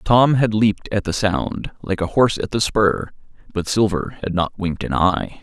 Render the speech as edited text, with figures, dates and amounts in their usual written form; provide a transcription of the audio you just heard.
Tom had leaped at the sound, like a horse at the spur, but Silver had not winked an eye.